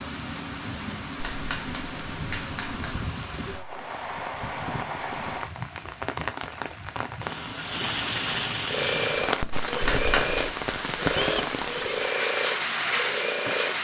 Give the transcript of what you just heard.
(no speech)